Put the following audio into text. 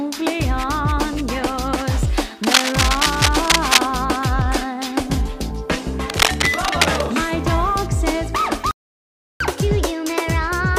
(no speech)